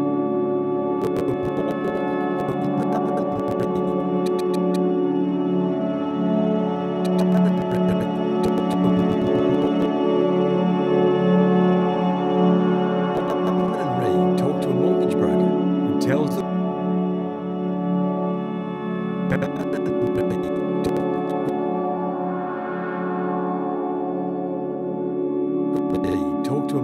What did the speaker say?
Talk to a mortgage broker who tells them talk to a